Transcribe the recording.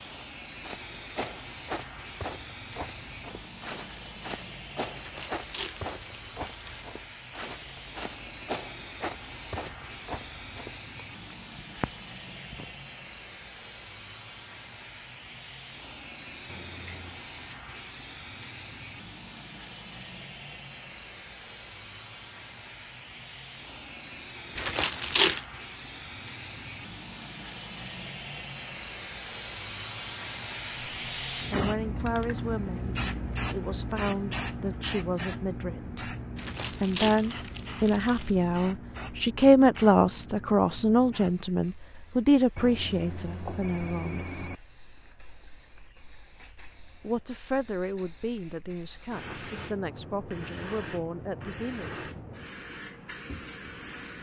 And when inquiries were made, it was found that she was at Madrid. And then, in a happy hour, she came at last across an old gentleman who did appreciate her and her wrongs. What a feather it would be in the Dean's cap if the next Popinger were born at the deanery!